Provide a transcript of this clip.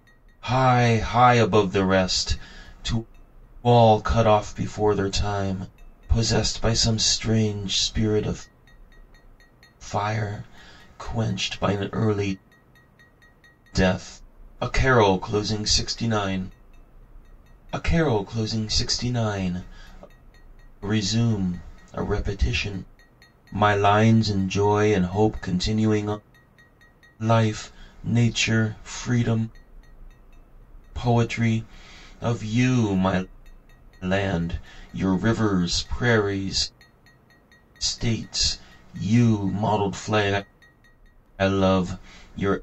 High, high above the rest, to all cut off before their time, possessed by some strange spirit of fire, quenched by an early death. A carol closing 69. A carol closing 69. Resume, a repetition. My lines in joy and hope continuing on. Life, nature, freedom, poetry of you, my land, your rivers, prairies, states, you, mottled flag. I love your